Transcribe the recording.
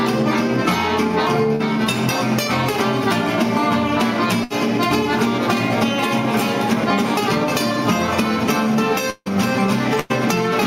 (no speech)